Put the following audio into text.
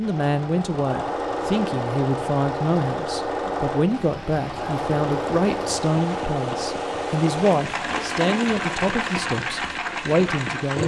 The man went away, thinking he would find no house, but when he got back he found a great stone palace, and his wife standing at the top of the steps, waiting to go in.